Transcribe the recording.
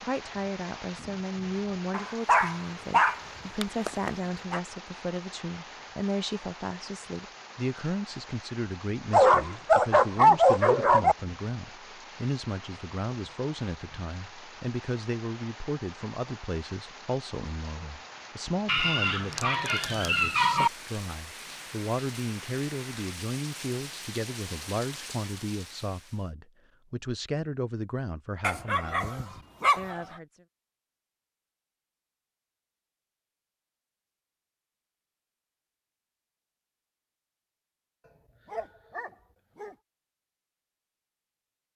Quite tired out by so many new and wonderful experiences, the princess sat down to rest at the foot of a tree, and there she fell fast asleep. The occurrence is considered a great mystery because the worms could not have come up from the ground, inasmuch as the ground was frozen at the time, and because they were reported from other places also in Norway. A small pond in the top of the cloud was sucked dry, the water being carried over the adjoining fields together with a large quantity of soft mud, which was scattered over the ground for half a mile around. Thereof heard Sir